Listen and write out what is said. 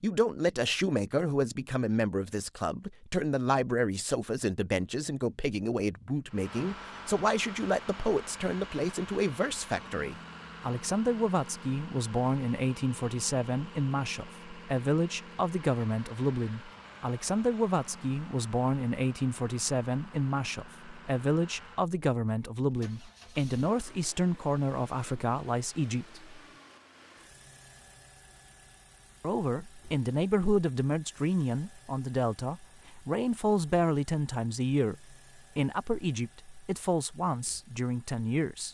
You don't let a shoemaker who has become a member of this club turn the library sofas into benches and go pigging away at boot-making, so why should you let the poets turn the place into a verse factory? Alexander Głowacki was born in 1847 in Maszów, a village of the government of Lublin. Alexander Głowacki was born in 1847 in Maszów, a village of the government of Lublin. In the northeastern corner of Africa lies Egypt. Moreover, in the neighborhood of the Mediterranean, on the delta, rain falls barely 10 times a year. In Upper Egypt, it falls once during 10 years.